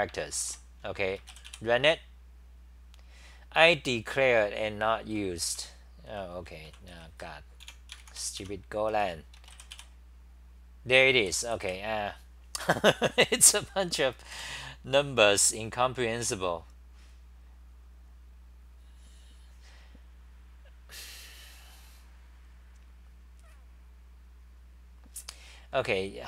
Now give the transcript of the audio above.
characters. Okay, run it. I declared and not used. Oh, okay. Oh, God, stupid Golang. There it is. Okay. It's a bunch of numbers, incomprehensible. Okay,